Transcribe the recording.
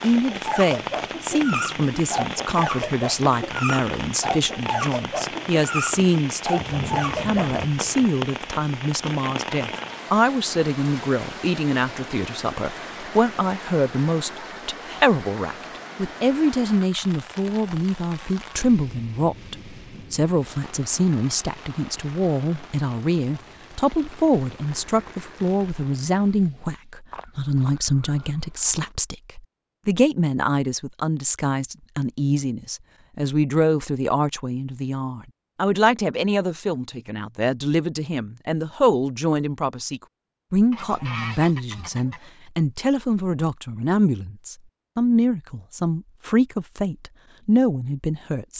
Enid Faye seems from a distance conquered her dislike of Marion sufficiently to join us. He has the scenes taken from the camera and sealed at the time of Miss Lamar's death. I was sitting in the grill, eating an after-theatre supper, when I heard the most terrible racket. With every detonation the floor beneath our feet trembled and rocked. Several flats of scenery stacked against a wall at our rear toppled forward and struck the floor with a resounding whack, not unlike some gigantic slapstick. The gateman eyed us with undisguised uneasiness as we drove through the archway into the yard. I would like to have any other film taken out there delivered to him, and the whole joined in proper sequence. Bring cotton and bandages and telephone for a doctor, an ambulance. Some miracle, some freak of fate. No one had been hurt